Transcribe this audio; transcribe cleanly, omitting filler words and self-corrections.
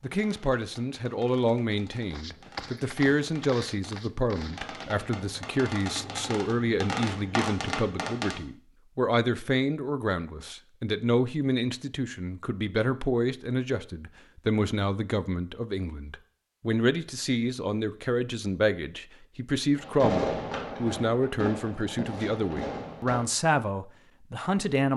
The King's partisans had all along maintained that the fears and jealousies of the Parliament, after the securities so early and easily given to public liberty, were either feigned or groundless, and that no human institution could be better poised and adjusted than was now the government of England. When ready to seize on their carriages and baggage, he perceived Cromwell, who was now returned from pursuit of the other wing. Round Savo, the hunted animal